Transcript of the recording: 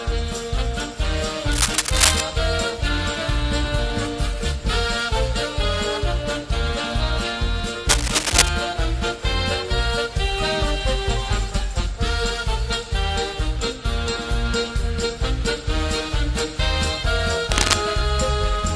(no speech)